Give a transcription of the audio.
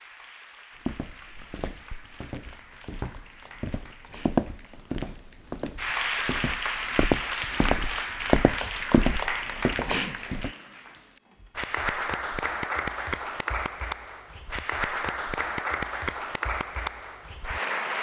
(no speech)